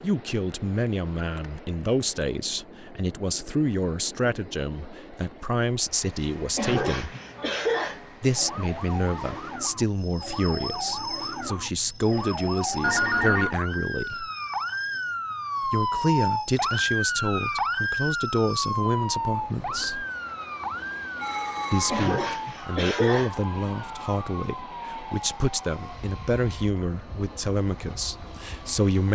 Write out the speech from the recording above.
You killed many a man in those days, and it was through your stratagem that Priam's city was taken." This made Minerva still more furious, so she scolded Ulysses very angrily. Euryclea did as she was told and closed the doors of the women's apartments. He spoke, and they all of them laughed heartily, which put them in a better humor with Telemachus. So